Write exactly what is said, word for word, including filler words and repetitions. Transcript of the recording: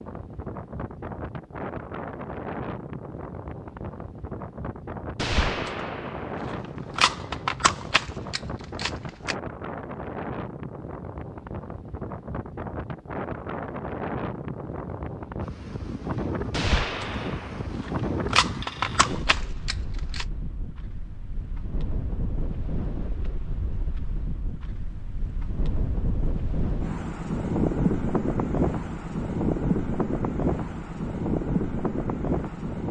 (no speech)